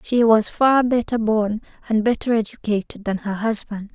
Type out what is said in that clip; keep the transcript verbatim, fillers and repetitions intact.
She was far better born and better educated than her husband.